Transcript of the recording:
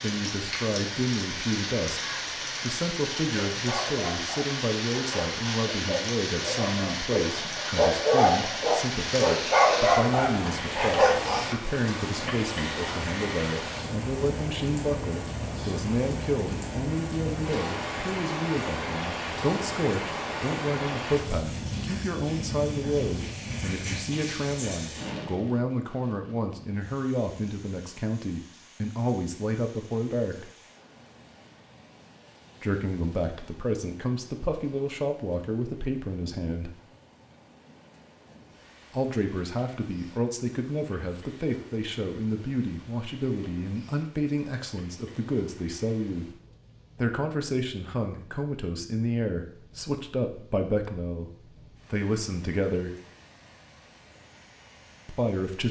Can you describe dimly through the dusk the central figure of this story sitting by the roadside and rubbing his leg at some new place, and his friend, sympathetic, but by no means depressed, preparing the displacement of the handlebar, and will let the machine buckle, so as man killed only the other day, pull his wheel buckling. Don't scorch, don't ride on the footpath, keep your own side of the road, and if you see a tram line, go round the corner at once and hurry off into the next county, and always light up before dark. Jerking them back to the present comes the puffy little shop walker with a paper in his hand. All drapers have to be, or else they could never have the faith they show in the beauty, washability, and unfading excellence of the goods they sell you. Their conversation hung comatose in the air, switched up by Bechamel. They listened together. Fire of